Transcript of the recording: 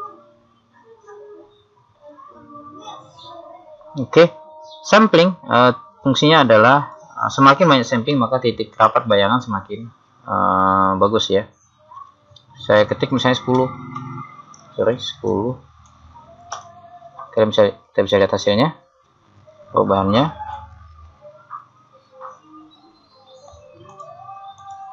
Oke, sampling fungsinya adalah semakin banyak sampling maka titik rapat bayangan semakin bagus ya. Saya ketik misalnya 10. Kita bisa lihat hasilnya, perubahannya.